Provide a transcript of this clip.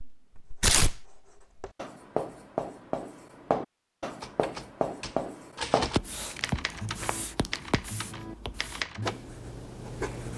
(no speech)